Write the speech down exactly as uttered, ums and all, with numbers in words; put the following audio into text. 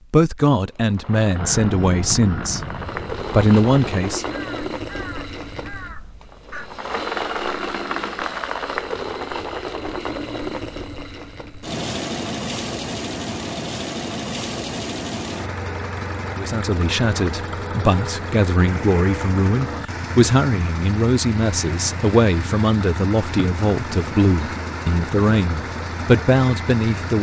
Both God and man send away sins, but in the one case, was utterly shattered, but, gathering glory from ruin, was hurrying in rosy masses away from under the loftier vault of blue of the rain, but bowed beneath the